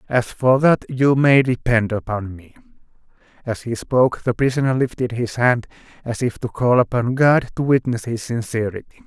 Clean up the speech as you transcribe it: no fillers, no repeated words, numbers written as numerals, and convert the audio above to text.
As for that, you may depend upon me." As he spoke, the prisoner lifted his hand as if to call upon God to witness his sincerity.